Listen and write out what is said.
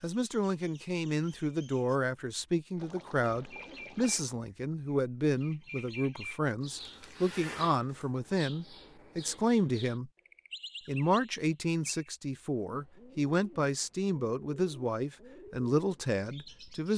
As Mr. Lincoln came in through the door after speaking to the crowd, Mrs. Lincoln, who had been, with a group of friends, looking on from within, exclaimed to him, "In March 1864, he went by steamboat with his wife and little Tad to visit